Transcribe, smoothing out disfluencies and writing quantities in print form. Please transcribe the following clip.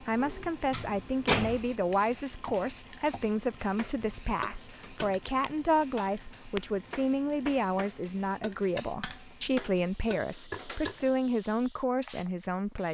I must confess I think it may be the wisest course, as things have come to this pass, for a cat and dog life which would seemingly be ours is not agreeable, chiefly in Paris, pursuing his own course and his own pleasures.